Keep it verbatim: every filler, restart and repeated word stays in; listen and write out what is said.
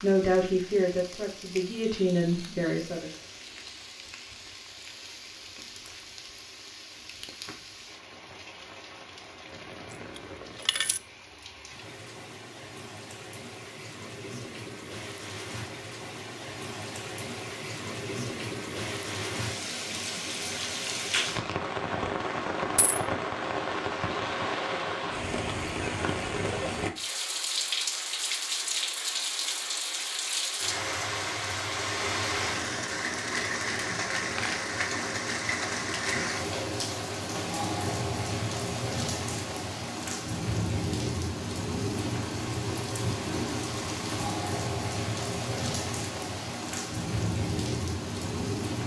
No doubt he feared that threats of the guillotine and various others.